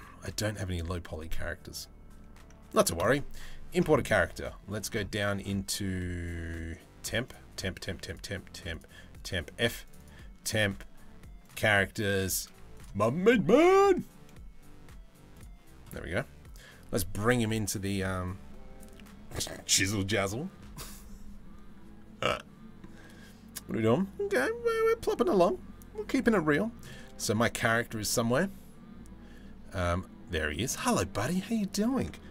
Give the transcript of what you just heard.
I don't have any low poly characters. Not to worry. Import a character. Let's go down into temp F, temp characters, my main man. There we go. Let's bring him into the Chisel Jazzle. What are we doing? Okay, we're plopping along. We're keeping it real. So my character is somewhere. There he is. Hello, buddy. How you doing?